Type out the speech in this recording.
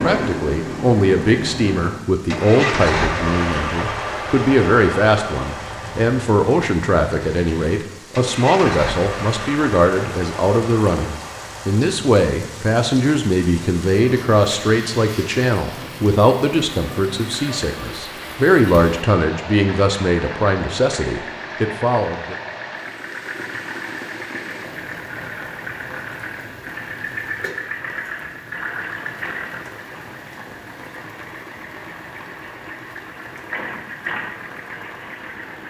Practically, only a big steamer with the old type of marine engine could be a very fast one, and for ocean traffic at any rate, a smaller vessel must be regarded as out of the running. In this way, passengers may be conveyed across straits like the Channel without the discomforts of seasickness. Very large tonnage being thus made a prime necessity, it followed that